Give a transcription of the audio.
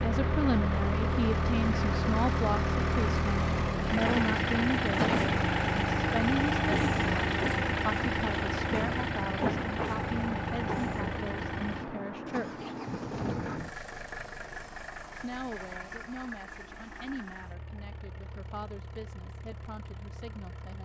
As a preliminary, he obtained some small blocks of pasteboard, metal not being available, and suspending his study table, occupied his spare half-hours in copying the heads and capitals in his parish church. Now aware that no message on any matter connected with her father's business had prompted her signal to him,